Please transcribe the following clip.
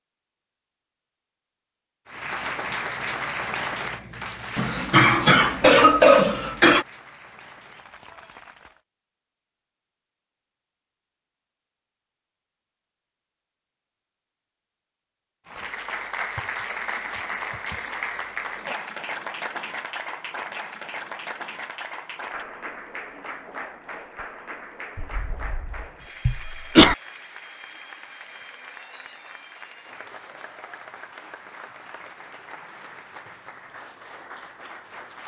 (no speech)